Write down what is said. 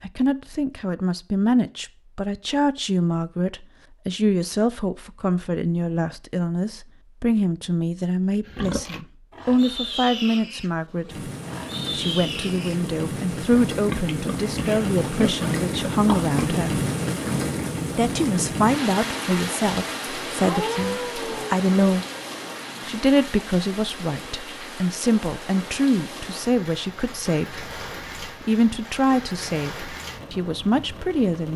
I cannot think how it must be managed, but I charge you, Margaret, as you yourself hope for comfort in your last illness, bring him to me that I may bless him. Only for 5 minutes, Margaret. She went to the window and threw it open to dispel the oppression which hung around her. That you must find out for yourself, said the king. I don't know. She did it because it was right, and simple and true to save where she could save, even to try to save. She was much prettier than